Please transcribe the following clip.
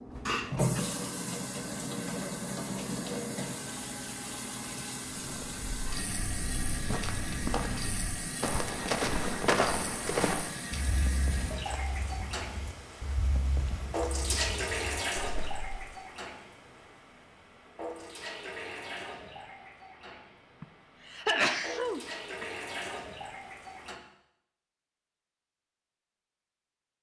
(no speech)